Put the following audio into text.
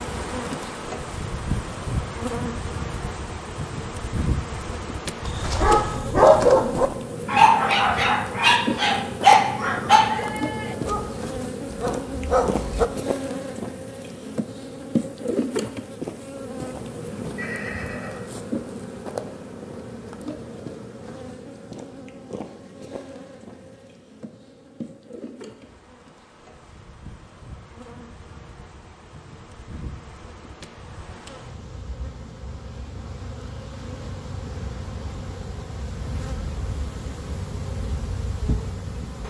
(no speech)